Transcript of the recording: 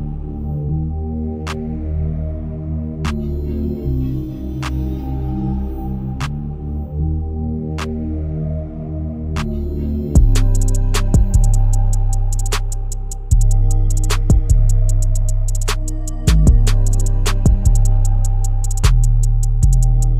(no speech)